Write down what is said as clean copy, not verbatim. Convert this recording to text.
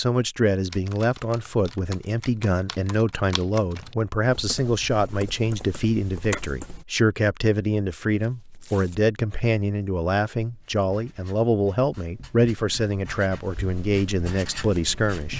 So much dread is being left on foot with an empty gun and no time to load, when perhaps a single shot might change defeat into victory, sure captivity into freedom, or a dead companion into a laughing, jolly, and lovable helpmate ready for setting a trap or to engage in the next bloody skirmish.